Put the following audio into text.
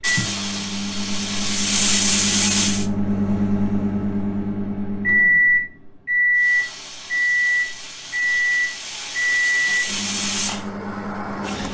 (no speech)